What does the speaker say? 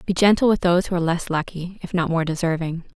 Be gentle with those who are less lucky, if not more deserving.